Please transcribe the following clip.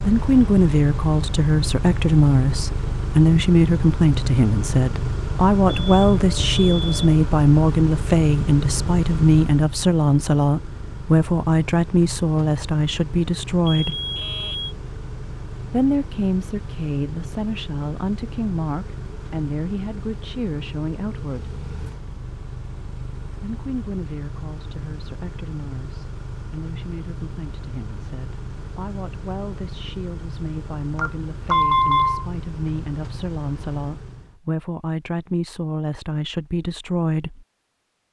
Then Queen Guinevere called to her Sir Ector de Maris, and there she made her complaint to him and said, I wot well this shield was made by Morgan le Fay in despite of me and of Sir Launcelot, wherefore I dread me sore lest I should be destroyed. Then there came Sir Kay the Seneschal unto King Mark, and there he had good cheer showing outward. Then Queen Guinevere called to her Sir Ector de Maris, and there she made her complaint to him and said, I wot well this shield was made by Morgan le Fay in despite of me and of Sir Launcelot, wherefore I dread me sore lest I should be destroyed.